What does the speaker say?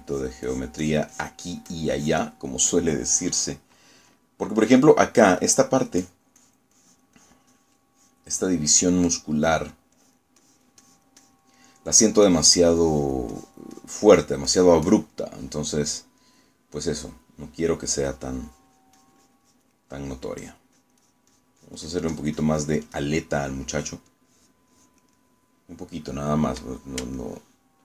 de geometría aquí y allá, como suele decirse. Porque, por ejemplo, acá, esta parte, esta división muscular, la siento demasiado fuerte, demasiado abrupta. Entonces, pues eso, no quiero que sea tan notoria. Vamos a hacerle un poquito más de aleta al muchacho. Un poquito, nada más.